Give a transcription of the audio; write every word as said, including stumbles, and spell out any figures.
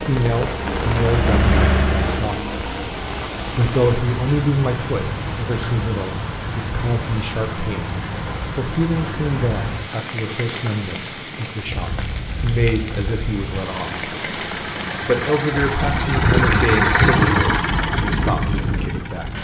female male gunman spot. But though if you only move my foot ever so little, it caused me sharp pain. For feeling came back after the first numbness of the shock, he made as if he would let off. But Elzevir passed me the day and stood with his, and he stopped and gave it back.